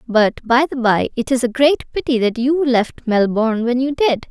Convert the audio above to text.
But by the by, it is a great pity that you left Melbourne when you did.